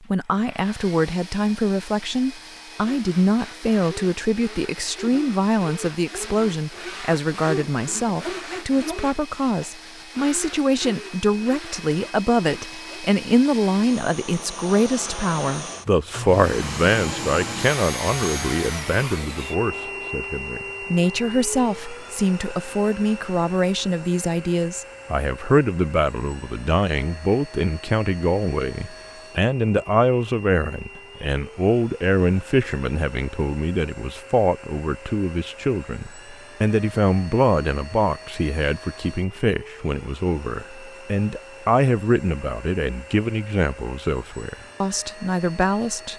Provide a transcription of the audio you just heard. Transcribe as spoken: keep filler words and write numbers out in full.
When I afterward had time for reflection, I did not fail to attribute the extreme violence of the explosion, as regarded myself, to its proper cause, my situation directly above it, and in the line of its greatest power. Thus far advanced, I cannot honorably abandon the divorce, said Henry. Nature herself seemed to afford me corroboration of these ideas. I have heard of the battle over the Dying both in County Galway and in the Isles of Arran, an old Arran fisherman having told me that it was fought over two of his children, and that he found blood in a box he had for keeping fish when it was over, and I have written about it and given examples elsewhere. Lost neither ballast